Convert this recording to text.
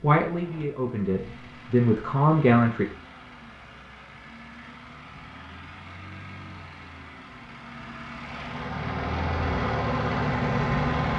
Quietly he opened it, then with calm gallantry